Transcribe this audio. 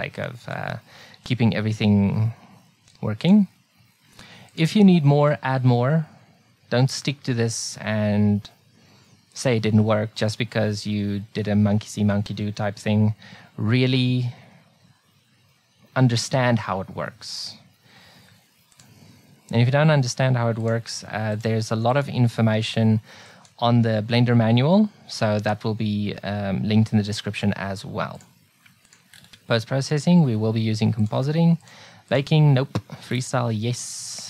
sake of keeping everything working. If you need more, add more. Don't stick to this and say it didn't work just because you did a monkey see, monkey do type thing. Really understand how it works. And if you don't understand how it works, there's a lot of information on the Blender manual, so that will be linked in the description as well. Post-processing, we will be using compositing. Baking, nope. Freestyle, yes.